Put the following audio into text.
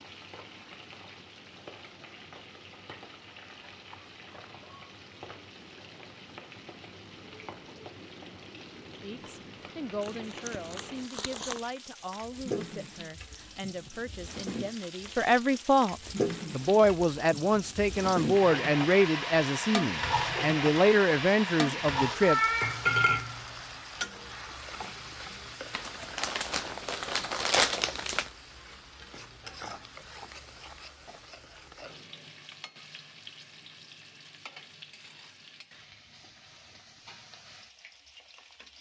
Cheeks and golden curls seemed to give delight to all who looked at her, and to purchase indemnity for every fault. The boy was at once taken on board and rated as a seaman, and the later adventures of the trip